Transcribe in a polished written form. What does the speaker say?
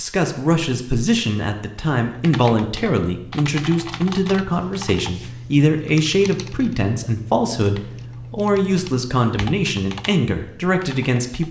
discussed Russia's position at the time, involuntarily introduced into their conversation either a shade of pretense and falsehood, or useless condemnation and anger directed against people